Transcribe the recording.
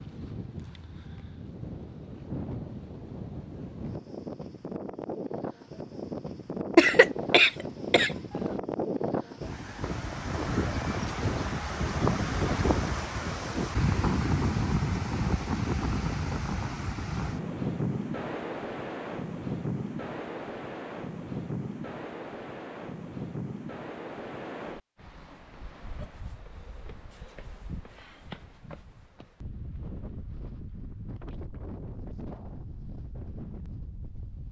(no speech)